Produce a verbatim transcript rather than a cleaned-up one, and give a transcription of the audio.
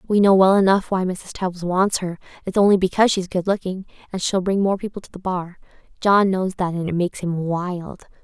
We know well enough why Missus Tubbs wants her. It's only because she's good-looking, and she'll bring more people to the bar. John knows that, and it makes him wild.